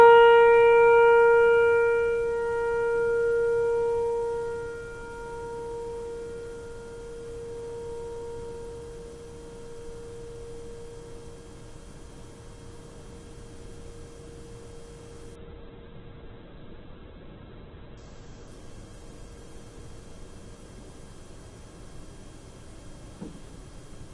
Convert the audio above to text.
(no speech)